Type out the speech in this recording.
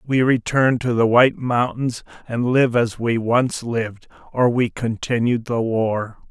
We return to the White Mountains and live as we once lived, or we continued the war.